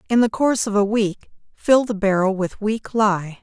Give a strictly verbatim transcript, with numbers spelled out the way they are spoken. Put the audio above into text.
In the course of a week, fill the barrel with weak lye.